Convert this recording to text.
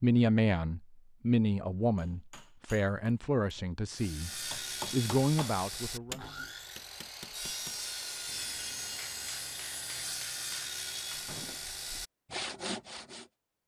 Many a man, many a woman, fair and flourishing to see, is going about with a